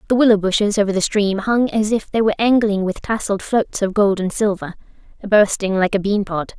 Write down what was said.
The willow bushes over the stream hung as if they were angling with tasseled floats of gold and silver, bursting like a bean pod.